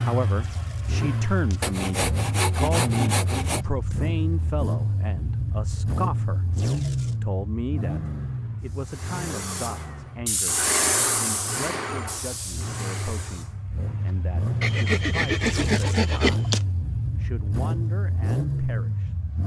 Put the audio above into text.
However, she turned from me, called me a profane fellow and a scoffer, told me that it was a time of God's anger and dreadful judgments were approaching, and that despite success, should wander and perish.